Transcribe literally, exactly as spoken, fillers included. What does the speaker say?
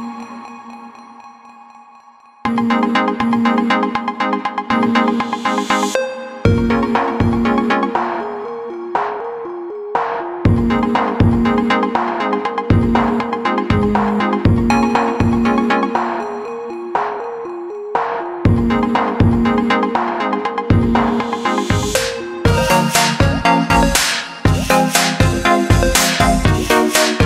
(no speech)